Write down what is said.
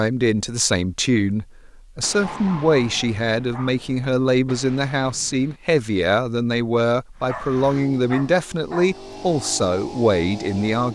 chimed in to the same tune. A certain way she had of making her labours in the house seem heavier than they were by prolonging them indefinitely also weighed in the argument.